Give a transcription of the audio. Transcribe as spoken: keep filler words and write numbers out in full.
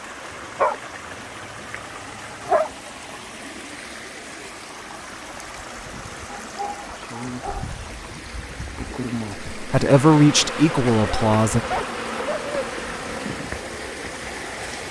Had ever reached equal applause at